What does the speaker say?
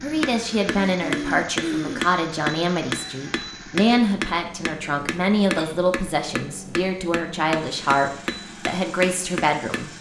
Hurried as she had been in her departure from the cottage on Amity Street, Nan had packed in her trunk many of those little possessions dear to her childish heart that had graced her bedroom,